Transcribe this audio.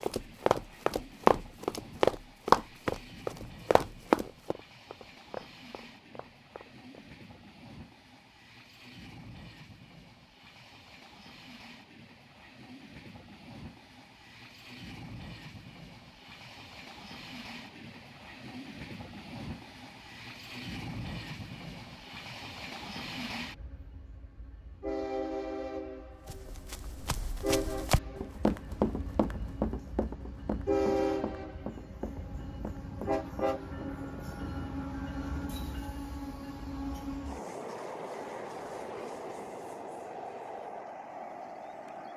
(no speech)